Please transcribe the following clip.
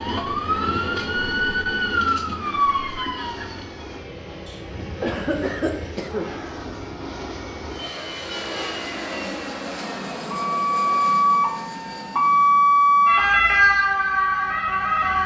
(no speech)